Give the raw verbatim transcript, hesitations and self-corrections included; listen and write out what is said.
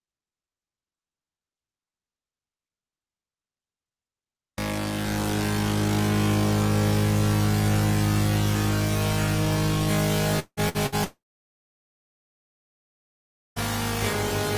(no speech)